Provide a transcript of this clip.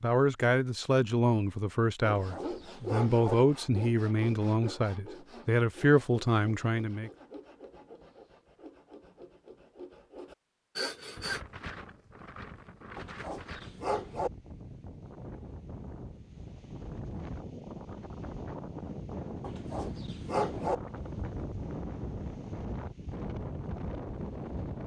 Bowers guided the sledge alone for the first hour. Then both Oates and he remained alongside it. They had a fearful time trying to make...